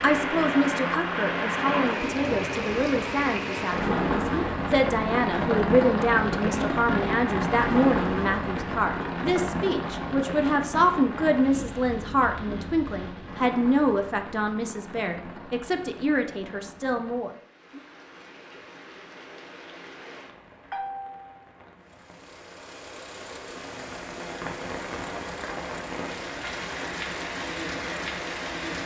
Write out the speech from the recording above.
"I suppose Mr. Cuthbert is hauling potatoes to the Lily Sands this afternoon, is he?" said Diana, who had ridden down to Mr. Harmon Andrews that morning in Matthew's car. This speech, which would have softened good Mrs. Lynde's heart in a twinkling, had no effect on Mrs. Barry, except to irritate her still more.